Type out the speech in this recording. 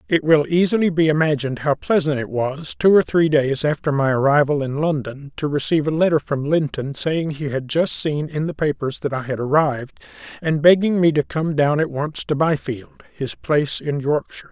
It will easily be imagined how pleasant it was, 2 or 3 days after my arrival in London, to receive a letter from Linton saying he had just seen in the papers that I had arrived, and begging me to come down at once to Byfield, his place in Yorkshire.